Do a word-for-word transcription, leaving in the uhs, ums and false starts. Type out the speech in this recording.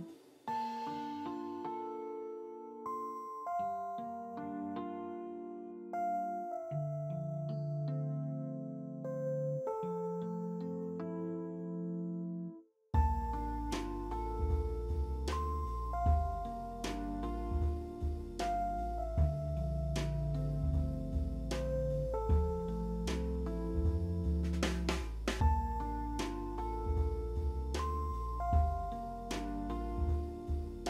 (no speech)